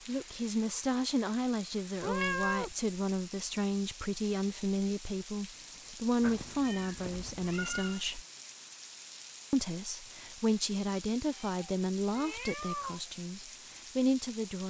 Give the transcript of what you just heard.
Look, his moustache and eyelashes are all white, said one of the strange, pretty, unfamiliar people, the one with fine eyebrows and a moustache. The Countess, when she had identified them and laughed at their costumes, went into the drawing